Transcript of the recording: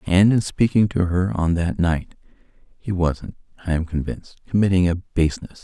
and in speaking to her on that night, he wasn't, I am convinced, committing a baseness